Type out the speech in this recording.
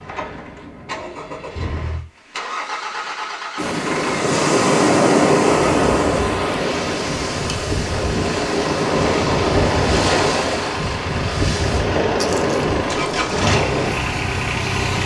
(no speech)